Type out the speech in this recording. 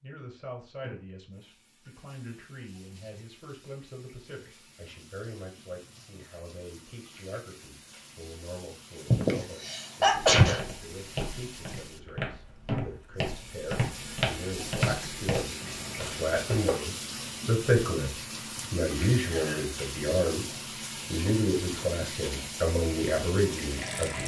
Near the south side of the isthmus, he climbed a tree and had his first glimpse of the Pacific. I should very much like to see how they teach geography in a normal school. The teachers of his race. The crazy pair, near the flat skin, a flattened nose, the thick lips, the unusual roots of the arms, immediately classed him among the aborigines of the